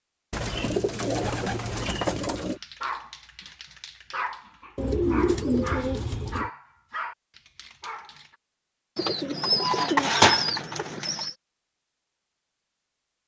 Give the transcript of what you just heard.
(no speech)